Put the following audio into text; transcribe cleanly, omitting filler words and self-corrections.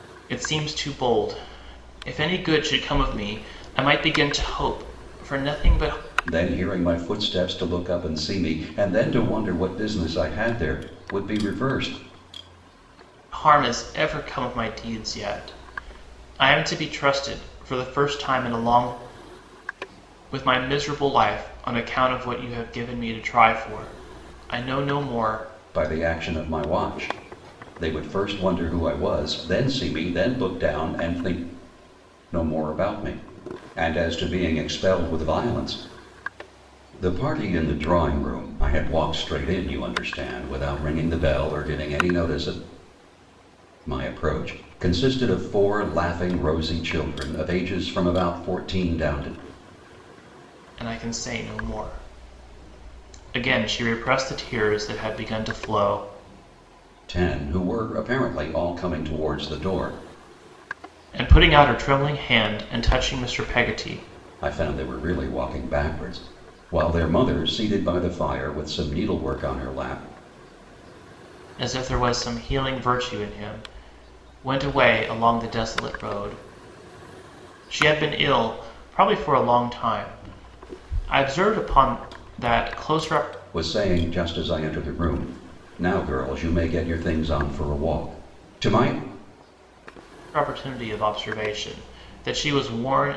It seems too bold. If any good should come of me, I might begin to hope, for nothing but... Then hearing my footsteps to look up and see me, and then to wonder what business I had there, would be reversed. Harm has ever come of my deeds yet. I am to be trusted, for the first time in a long... with my miserable life, on account of what you have given me to try for. I know no more... By the action of my watch. They would first wonder who I was, then see me, then look down and think no more about me. And as to being expelled with violence, the party in the drawing room, I had walked straight in, you understand, without ringing the bell or giving any notice of my approach, consisted of 4 laughing, rosy children of ages from about 14 down to... And I can say no more. Again, she repressed the tears that had begun to flow. 10, who were apparently all coming towards the door. And putting out her trembling hand and touching Mr. Peggotty, I found they were really walking backwards, while their mother, seated by the fire with some needlework on her lap, as if there was some healing virtue in him, went away along the desolate road. She had been ill, probably for a long time. I observed upon that closer up... Was saying just as I entered the room, "Now, girls, you may get your things on for a walk." To my opportunity of observation, that she was worn